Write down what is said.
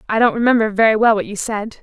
I don't remember very well what you said.